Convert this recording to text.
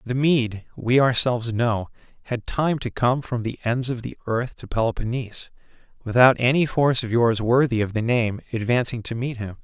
The mead, we ourselves know, had time to come from the ends of the earth to Peloponnese, without any force of yours worthy of the name advancing to meet him.